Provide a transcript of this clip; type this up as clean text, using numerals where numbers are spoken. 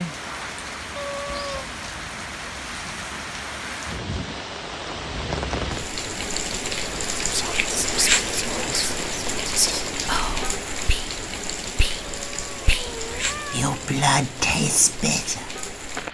Your blood tastes better.